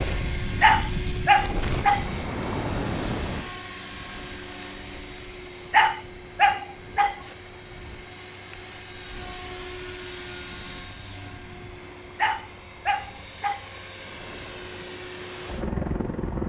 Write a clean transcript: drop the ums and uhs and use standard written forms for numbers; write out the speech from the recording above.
(no speech)